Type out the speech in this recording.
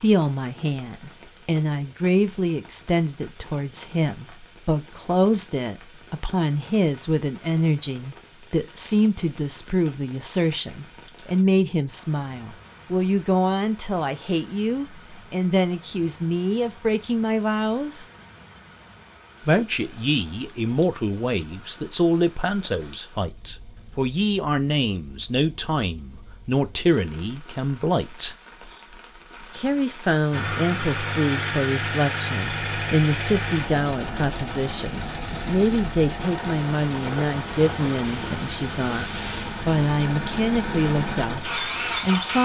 Feel my hand. And I gravely extended it towards him, but closed it upon his with an energy that seemed to disprove the assertion, and made him smile. Will you go on till I hate you, and then accuse me of breaking my vows? Vouch it, ye immortal waves that saw Lepanto's fight, for ye are names no time nor tyranny can blight. Terry found ample food for reflection in the $50 proposition. Maybe they'd take my money and not give me anything, she thought. But I mechanically looked up and saw